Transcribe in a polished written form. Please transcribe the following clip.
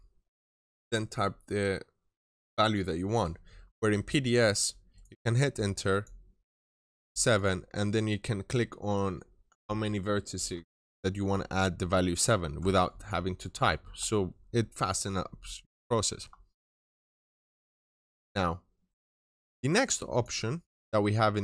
then type the value that you want. Where in PDS, you can hit enter 7, and then you can click on how many vertices that you want to add the value 7 without having to type. So it fastens up the process. Now, the next option that we have in